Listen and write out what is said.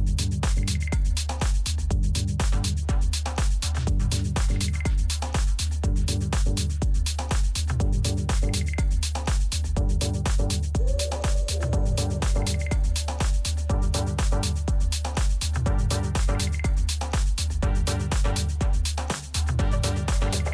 (no speech)